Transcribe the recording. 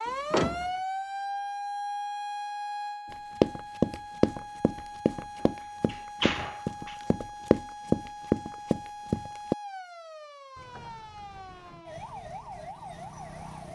(no speech)